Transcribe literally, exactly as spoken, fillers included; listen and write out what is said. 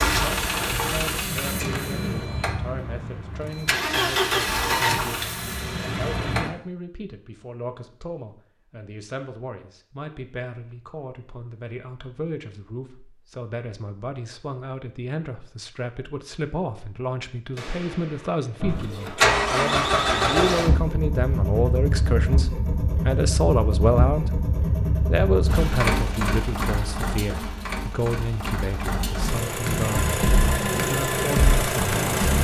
Entire method is training. Let me repeat it before Lorcus Tormo and the assembled warriors might be barely caught upon the very outer verge of the roof, so that as my body swung out at the end of the strap it would slip off and launch me to the pavement a thousand feet below. I accompanied them on all their excursions, and as Solar was well armed, there was comparatively little cause to fear. The golden incubator of the sun and